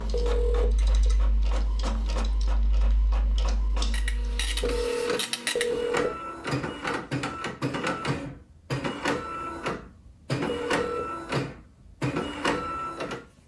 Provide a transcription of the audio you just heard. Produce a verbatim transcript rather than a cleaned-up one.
(no speech)